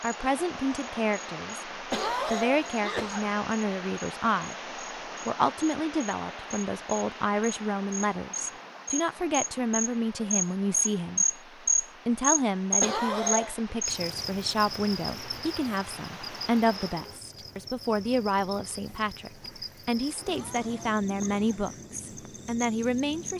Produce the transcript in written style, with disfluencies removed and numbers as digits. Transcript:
are present printed characters, the very characters now under the reader's eye, were ultimately developed from those old Irish Roman letters. Do not forget to remember me to him when you see him, and tell him that if he would like some pictures for his shop window, he can have some, and of the best, before the arrival of St. Patrick. And he states that he found there many books, and that he remained for